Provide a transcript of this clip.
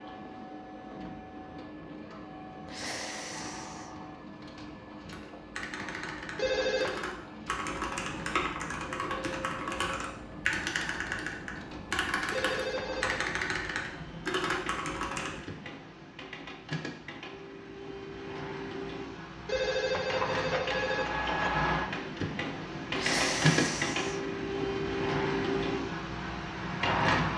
(no speech)